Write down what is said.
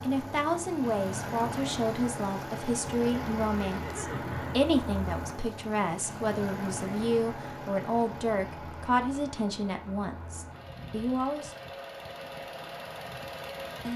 In 1,000 ways, Walter showed his love of history and romance. Anything that was picturesque, whether it was a view or an old dirk, caught his attention at once. You always